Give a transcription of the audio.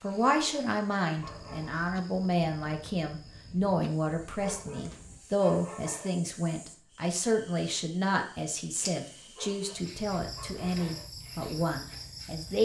For why should I mind an honorable man like him, knowing what oppressed me? Though, as things went, I certainly should not, as he said, choose to tell it to any but one, as they